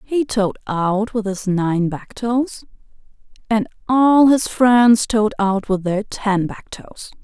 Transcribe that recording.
He toed out with his 9 back toes, and all his friends toed out with their 10 back toes.